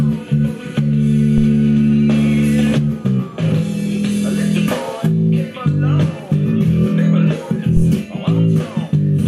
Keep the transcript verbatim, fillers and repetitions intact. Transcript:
(no speech)